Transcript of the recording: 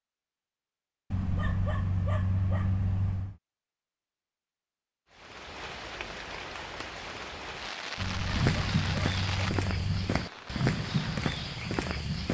(no speech)